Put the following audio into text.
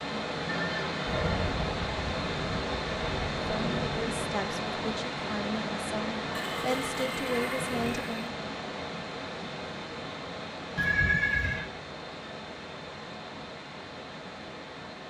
the steps with which he climbed Hassan, then stood to wave his hand to them.